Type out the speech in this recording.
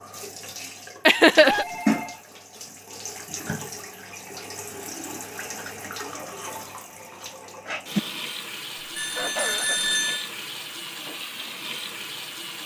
(no speech)